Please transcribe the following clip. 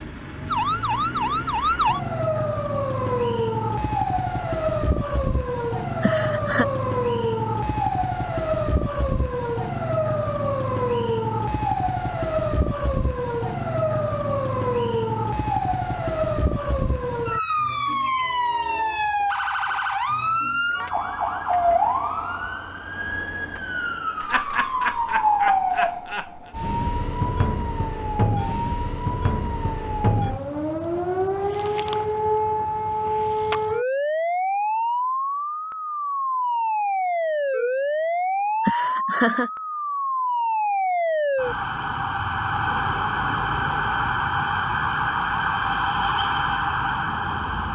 (no speech)